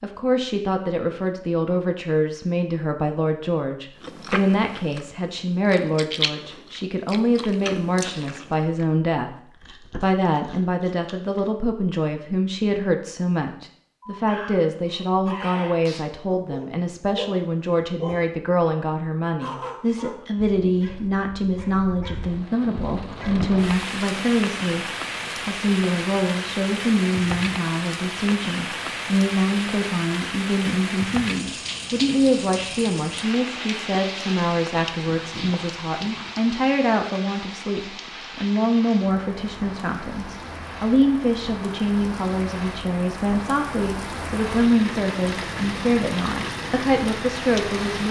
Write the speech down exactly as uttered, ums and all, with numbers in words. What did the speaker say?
Of course she thought that it referred to the old overtures made to her by Lord George, but in that case, had she married Lord George, she could only have been made a marchioness by his own death. By that, and by the death of the little Popenjoy of whom she had heard so much. The fact is, they should all have gone away as I told them, and especially when George had married the girl and got her money. This avidity not to miss knowledge of things notable, and to enact vicariously a singular role, shows the need men have of distinction, and unites their time even in continuance. Wouldn't you have liked to be a marchioness? He said some hours afterwards to Missus Houghton. I am tired out for want of sleep, and long no more for Tishner's fountains. A lean fish of the changing colors of the cherry swam softly to the glimmering surface and stared at Maud. A kite left the stroke with its